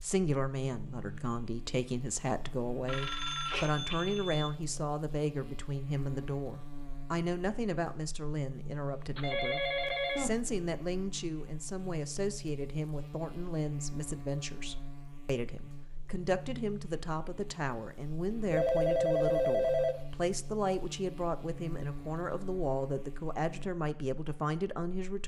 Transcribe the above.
"Singular man," muttered Gandhi, taking his hat to go away. But on turning around, he saw the beggar between him and the door. "I know nothing about Mr. Lin," interrupted Milburn, sensing that Ling Chu in some way associated him with Thornton Lyne's misadventures. Hated him, conducted him to the top of the tower, and when there pointed to a little door, placed the light which he had brought with him in a corner of the wall that the coadjutor might be able to find it on his return.